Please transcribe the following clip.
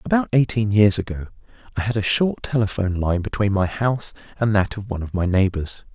About 18 years ago, I had a short telephone line between my house and that of one of my neighbours.